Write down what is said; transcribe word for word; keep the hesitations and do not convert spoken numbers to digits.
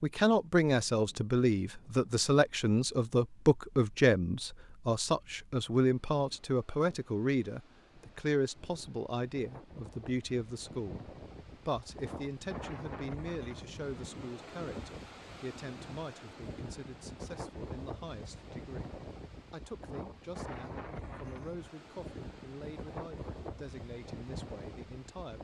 We cannot bring ourselves to believe that the selections of the Book of Gems are such as will impart to a poetical reader the clearest possible idea of the beauty of the school. But if the intention had been merely to show the school's character, the attempt might have been considered successful in the highest degree. I took thee, just now, from a rosewood coffin inlaid with ivory, designating this way the entire